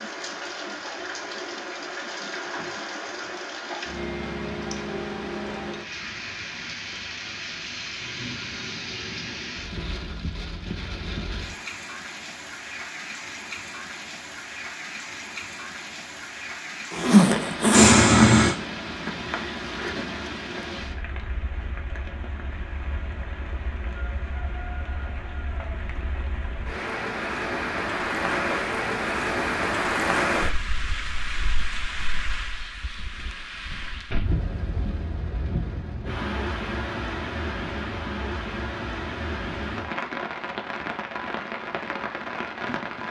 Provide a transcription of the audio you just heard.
(no speech)